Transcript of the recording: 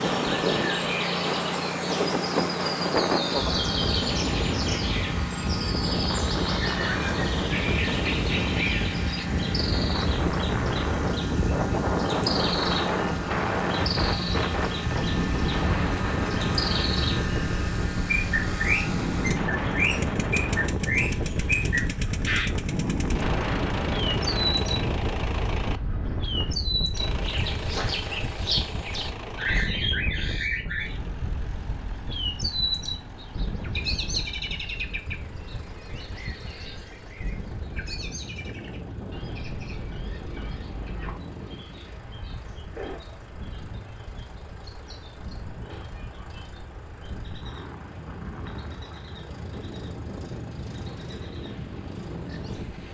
(no speech)